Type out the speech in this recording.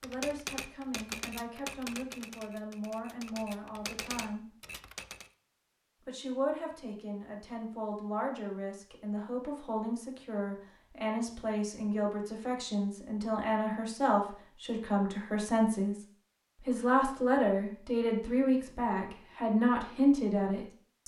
The letters kept coming, and I kept on looking for them more and more all the time. But she would have taken a 10-fold larger risk in the hope of holding secure Anna's place in Gilbert's affections until Anna herself should come to her senses. His last letter, dated 3 weeks back, had not hinted at it.